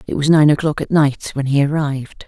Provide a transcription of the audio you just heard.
It was 9 o'clock at night when he arrived.